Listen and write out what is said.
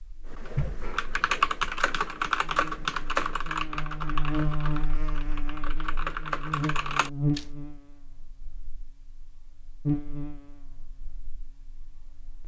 (no speech)